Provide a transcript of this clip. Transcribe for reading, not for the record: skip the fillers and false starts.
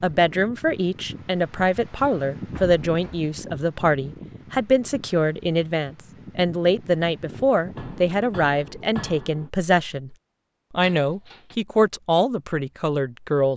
a bedroom for each and a private parlor for the joint use of the party had been secured in advance, and late the night before they had arrived and taken possession. "I know, he courts all the pretty colored girls